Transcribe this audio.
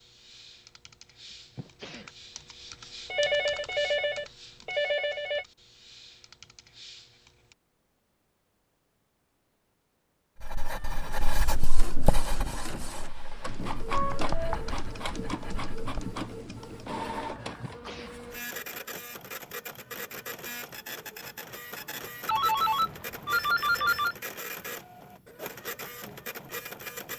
(no speech)